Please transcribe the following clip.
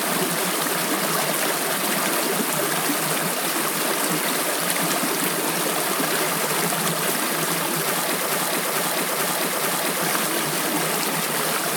(no speech)